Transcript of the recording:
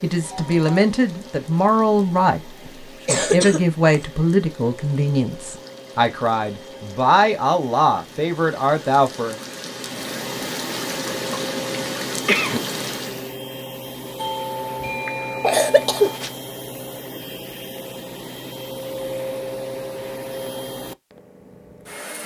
It is to be lamented that moral right should ever give way to political convenience. I cried, By Allah, favored art thou for...